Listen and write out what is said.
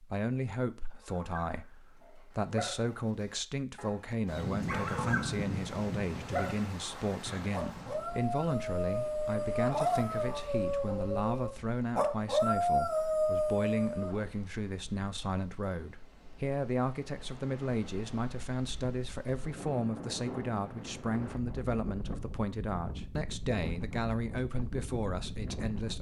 I only hope, thought I, that this so-called extinct volcano won't take a fancy in his old age to begin his sports again. Involuntarily, I began to think of its heat when the lava thrown out by snowfall was boiling and working through this now silent road. Here the architects of the Middle Ages might have found studies for every form of the sacred art which sprang from the development of the pointed arch. Next day the gallery opened before us its endless